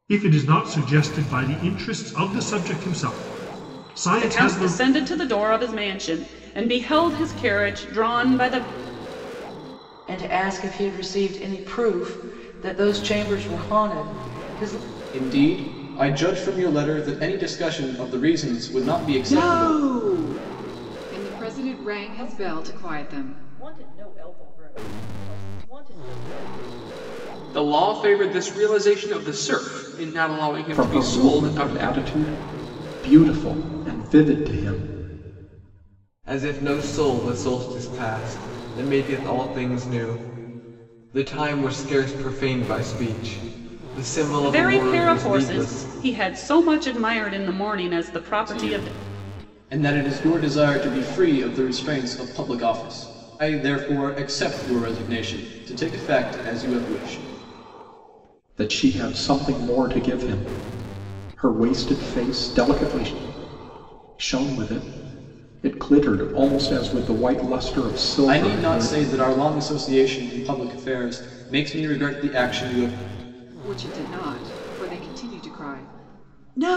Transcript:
if it is not suggested by the interests of the subject himself. Science the Count descended to the door of his mansion and beheld his carriage drawn by the... And to ask if he had received any proof that those chambers were haunted. Indeed, I judge from your letter that any discussion of the reasons would not be acceptable. No! And the President rang his bell to quiet them. The law favored this realization of the serf in not allowing him to be sold out of attitude beautiful and vivid to him. As if no soul the solstice past, that maketh all things new. The time were scarce profaned by speech. The symbol of the very pair of horses he had so much admired in the morning as the property of... And that it is your desire to be free of the restraints of public office. I therefore accept your resignation, to take effect as you have wished. That she had something more to give him. Her wasted face delicately shone with it. It glittered almost as with the white luster of silver. I need not say that our long association in public affairs makes me regret the action you have... Which it did not, for they continued to cry. No!